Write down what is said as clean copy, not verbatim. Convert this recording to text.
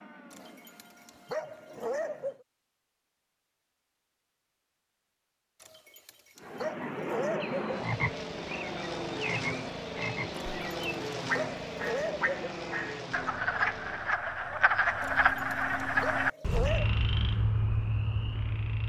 (no speech)